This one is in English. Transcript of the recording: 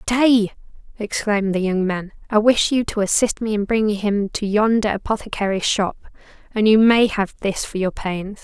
"Tay!" exclaimed the young man, "I wish you to assist me in bringing him to yonder apothecary's shop, and you may have this for your pains."